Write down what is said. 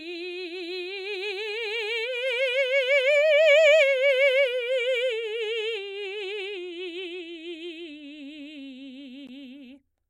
(no speech)